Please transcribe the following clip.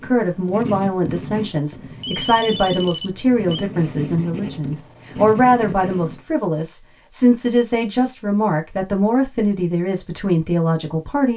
occurred of more violent dissensions, excited by the most material differences in religion, or rather by the most frivolous, since it is a just remark that the more affinity there is between theological parties,